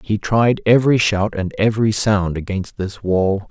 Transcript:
He tried every shout and every sound against this wall,